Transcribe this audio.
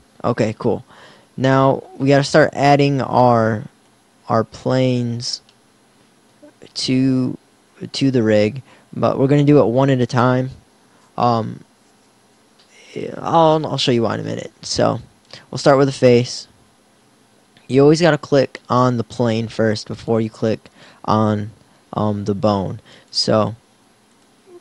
Okay, cool. Now we gotta start adding our planes to the rig, but we're gonna do it one at a time. I'll show you why in a minute. So we'll start with the face. You always gotta click on the plane first before you click on the bone. So